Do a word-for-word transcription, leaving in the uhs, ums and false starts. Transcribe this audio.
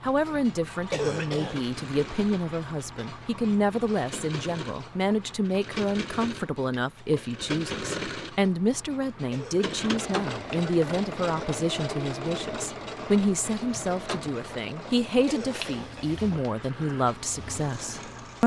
However indifferent a woman may be to the opinion of her husband, he can nevertheless, in general, manage to make her uncomfortable enough if he chooses. And Mister Redmayne did choose now, in the event of her opposition to his wishes. When he set himself to do a thing, he hated defeat even more than he loved success.